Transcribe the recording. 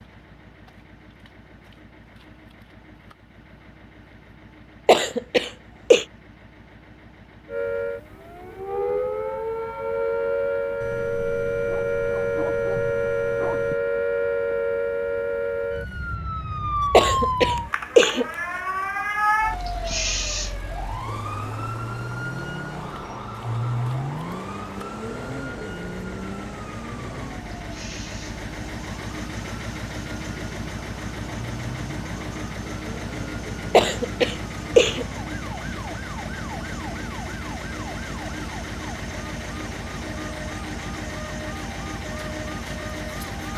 (no speech)